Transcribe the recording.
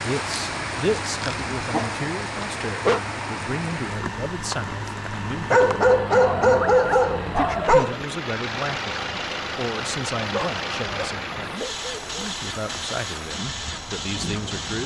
This, coupled with an interior prosperity, will bring into our beloved South a new picture painted as a weathered black one, or since I am black, shall I say Christ? Without reciting them, that these things are true.